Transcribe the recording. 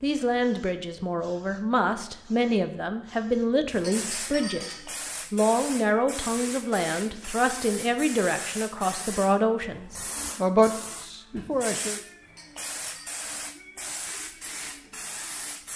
These land bridges, moreover, must, many of them, have been literally bridges, long, narrow tongues of land thrust in every direction across the broad oceans. But before I should...